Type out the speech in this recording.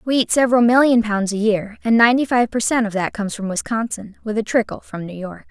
We eat several million pounds a year, and 95% of that comes from Wisconsin, with a trickle from New York.